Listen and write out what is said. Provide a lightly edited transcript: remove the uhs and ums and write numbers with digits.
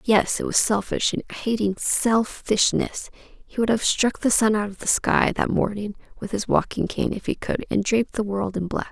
Yes, it was selfish, and hating selfishness, he would have struck the sun out of the sky that morning with his walking cane if he could, and draped the world in black.